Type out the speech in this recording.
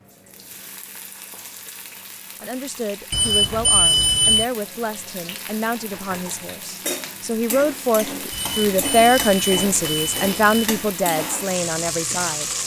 And understood he was well armed, and therewith blessed him, and mounted upon his horse. So he rode forth through the fair countries and cities, and found the people dead, slain on every side.